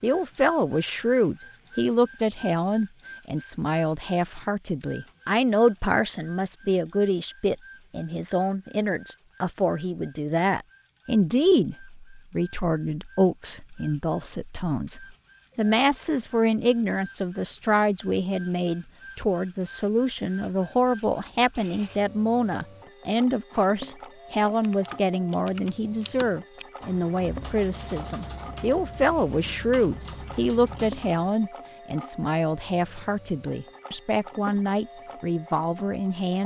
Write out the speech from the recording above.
The old fellow was shrewd. He looked at Helen and smiled half-heartedly. I knowed Parson must be a goodish bit in his own innards afore he would do that. Indeed, retorted Oakes in dulcet tones. The masses were in ignorance of the strides we had made toward the solution of the horrible happenings at Mona, and of course, Helen was getting more than he deserved in the way of criticism. The old fellow was shrewd. He looked at Helen and smiled half-heartedly. Back one night, revolver in hand,